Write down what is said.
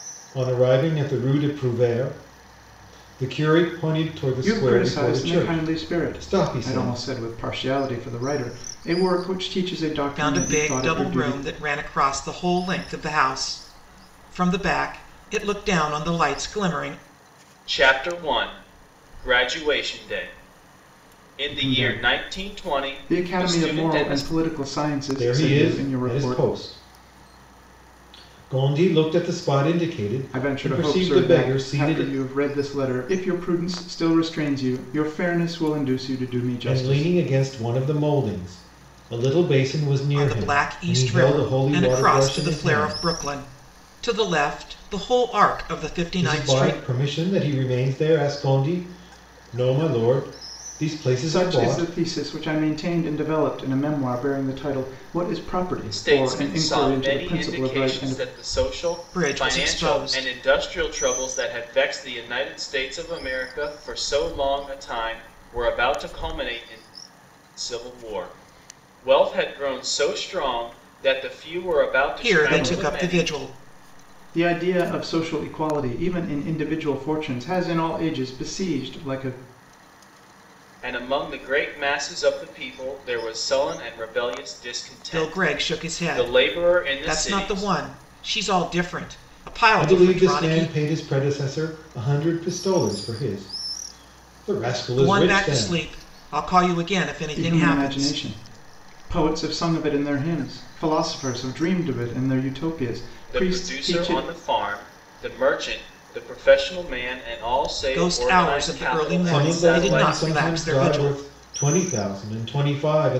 On arriving at the Rue de Prouvaire, the curate pointed toward the square before the church. You criticize in a kindly spirit. Stop, he said. I'd almost said with partiality for the writer. A work which teaches a doctrine. Found a big double room that ran across the whole length of the house. From the back, it looked down on the lights glimmering. Chapter 1. Graduation Day. In the year 1920, the Academy of Moral and Political Sciences. There he is in your report. At his post. Gondy looked at the spot indicated. I venture to hope, sir, that after you have read this letter, if your prudence still restrains you, your fairness will induce you to do me justice. And leaning against one of the moldings, a little basin was near him. On the black East River and across to the flare of Brooklyn. To the left, the whole arc of the 59th Street. Permission that he remains there? Asked Gondy. No, my lord. These places are bought. Such is the thesis which I maintained and developed in a memoir bearing the title, What is Property? Or an inquiry into the principle of right and that the social, financial, and industrial troubles that had vexed the United States of America for so long a time were about to culminate in civil war. Wealth had grown so strong that the few were about to Here they took up the vigil. The idea of social equality, even in individual fortunes, has in all ages besieged like a... And among the great masses of the people, there was sullen and rebellious discontent. Bill Gregg shook his head. The laborer in the cities. That's not the one. She's all different. A pile of different. I believe this man paid his predecessor 100 pistoles for his. The rascal is rich. Go on back to sleep. I'll call you again if anything happens. Imagination. Poets have sung of it in their hymns. Philosophers have dreamed of it in their utopias. The producer on the farm, the merchant, the professional man, and all save ghost hours of the early morning. They did not relax their vigil. 20,000 and 25.